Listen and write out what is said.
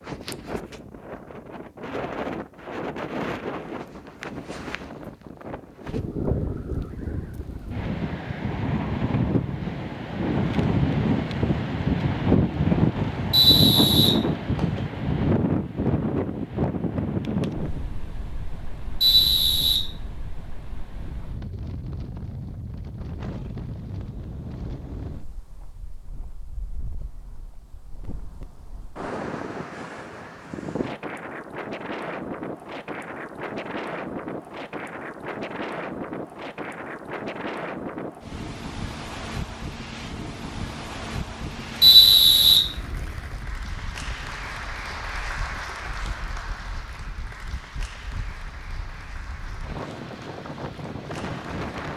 (no speech)